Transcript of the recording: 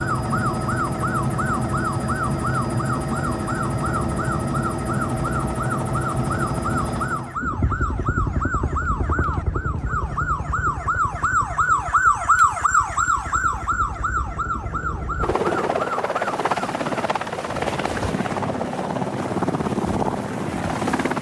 (no speech)